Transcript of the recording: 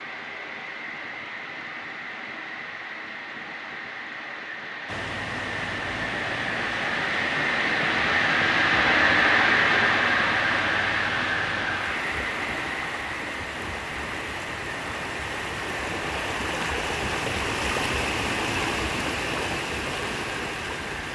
(no speech)